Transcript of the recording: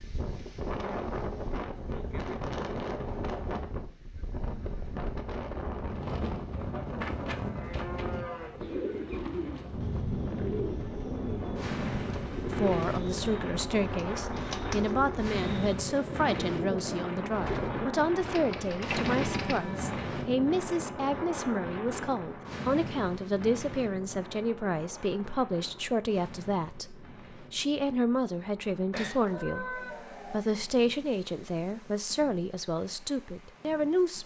4 on the circular staircase, and about the man who had so frightened Rosie on the drive. But on the third day, to my surprise, a Mrs. Agnes Murray was called, on account of the disappearance of Jenny Brice being published shortly after that. She and her mother had driven to Thornville, but the station agent there was surly as well as stupid. Never knew